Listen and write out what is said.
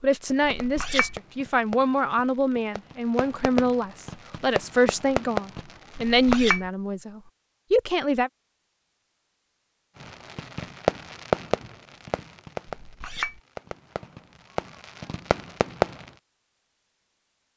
But if tonight in this district you find one more honorable man and one criminal less, let us first thank God, and then you, mademoiselle. You can't leave that.